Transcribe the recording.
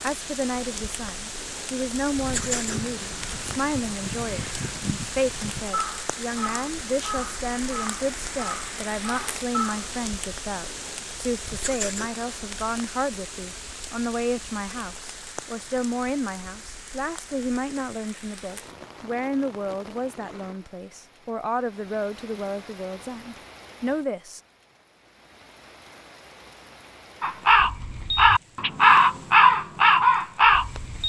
As for the Knight of the Sun, he was no more grim and moody, but smiling and joyous, and he spake and said, Young man, this shall stand thee in good stead, that I have not slain my friends with thou. Sooth to say, it might else have gone hard with thee, on the way to my house, or still more in my house. Lastly, he might not learn from the book, where in the world was that lone place, or aught of the road to the Well of the World's End. Know this,